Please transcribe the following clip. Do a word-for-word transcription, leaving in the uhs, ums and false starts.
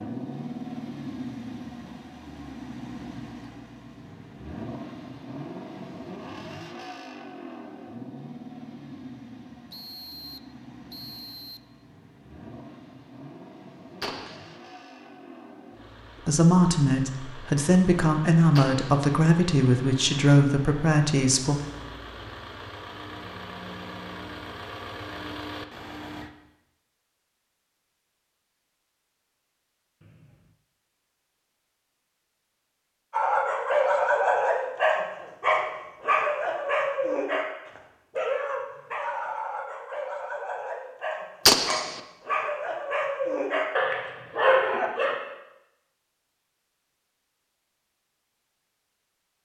The Martinet had then become enamored of the gravity with which she drove the proprieties for